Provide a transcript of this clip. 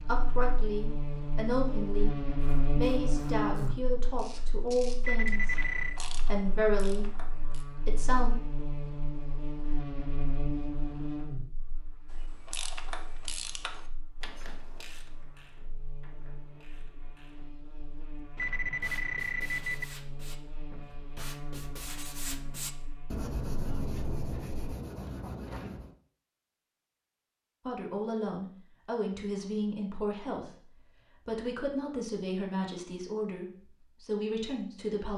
uprightly and openly, mayst thou here talk to all things, and verily, it sounds. Father all alone, owing to his being in poor health, but we could not disobey Her Majesty's order, so we returned to the palace.